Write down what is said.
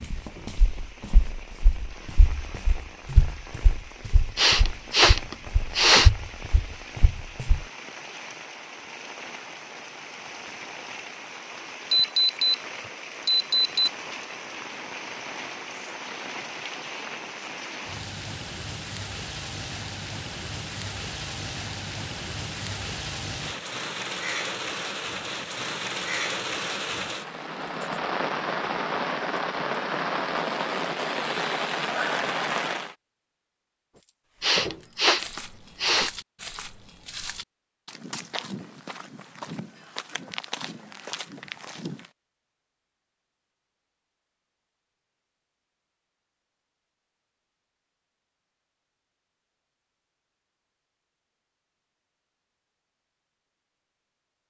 (no speech)